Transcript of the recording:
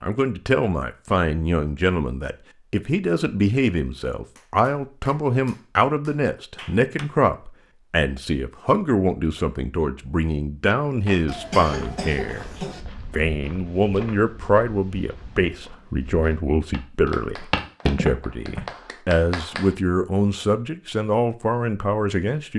I'm going to tell my fine young gentleman that if he doesn't behave himself, I'll tumble him out of the nest, neck and crop, and see if hunger won't do something towards bringing down his fine hairs." "Vain woman, your pride will be abased," rejoined Wolsey bitterly. "In jeopardy, as with your own subjects and all foreign powers against you,